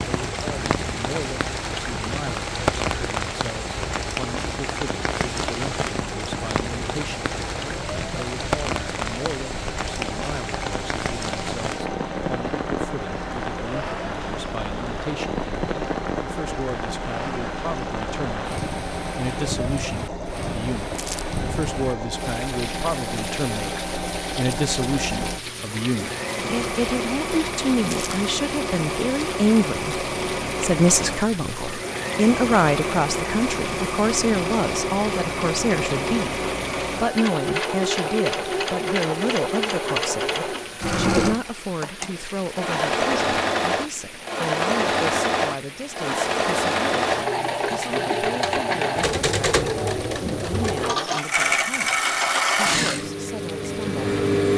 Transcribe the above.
Dissolution of the unit. The first war of this kind would probably terminate in a dissolution of the unit. If it had happened to me, I should have been very angry, said Mrs. Carbuncle. In a ride across the country, the Corsair was all that a Corsair should be. But knowing, as she did, but very little of the Corsair, she could not afford to throw over her cousin, Elisa, for a long visit by the distance to support